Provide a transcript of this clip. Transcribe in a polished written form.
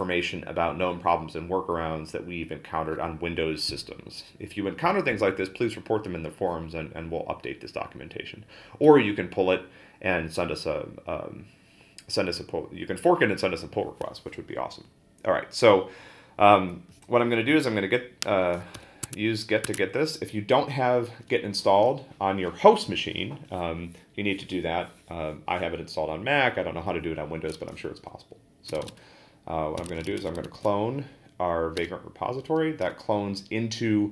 information about known problems and workarounds that we've encountered on Windows systems. If you encounter things like this, please report them in the forums and we'll update this documentation. Or you can pull it and send us a pull. You can fork it and send us a pull request, which would be awesome. All right, so what I'm going to do is I'm going to use Git to get this. If you don't have Git installed on your host machine, you need to do that. I have it installed on Mac. I don't know how to do it on Windows, but I'm sure it's possible. So what I'm going to do is I'm going to clone our Vagrant repository. That clones into